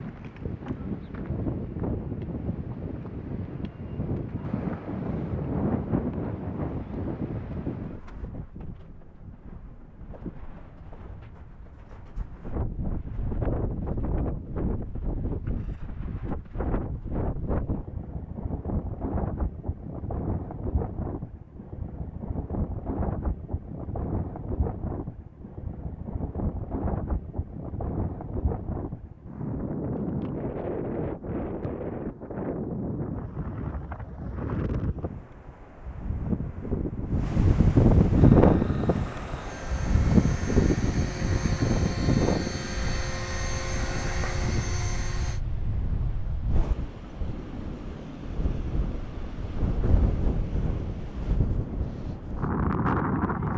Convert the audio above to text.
(no speech)